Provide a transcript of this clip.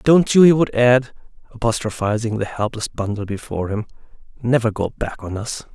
Don't you, he would add, apostrophizing the helpless bundle before him, never go back on us.